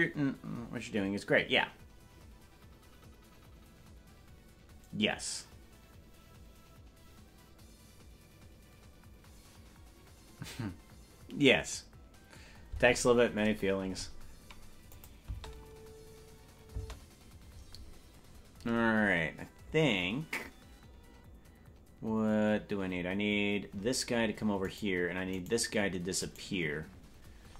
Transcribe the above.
what you're doing is great. Yeah. Yes. Yes. Text a little bit, many feelings. Alright, I think... What do I need? I need this guy to come over here, and I need this guy to disappear.